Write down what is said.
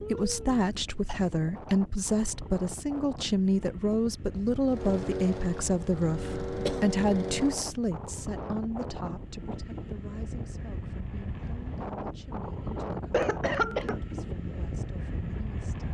It was thatched with heather and possessed but a single chimney that rose but little above the apex of the roof, and had 2 slates set on the top to protect the rising smoke from being blown down the chimney into the cover when the wind was from the west or from the east.